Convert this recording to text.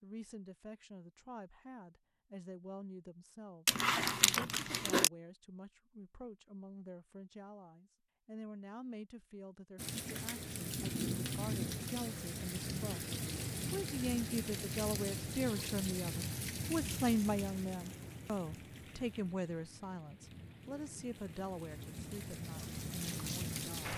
the recent defection of the tribe had, as they well knew themselves, put the Delawares to much reproach among their French allies, and they were now made to feel that their future actions had been regarded with jealousy and mistrust. "Where's the Yankee that the Delawares dare return the other? Who has slain my young men? Oh, take him where there is silence. Let us see if a Delaware can sleep at night and in the morning die."